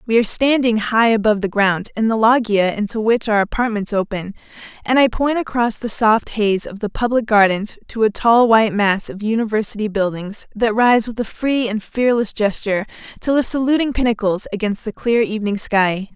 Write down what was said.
We are standing high above the ground in the loggia into which our apartments open, and I point across the soft haze of the public gardens to a tall white mass of university buildings that rise with a free and fearless gesture to lift saluting pinnacles against the clear evening sky.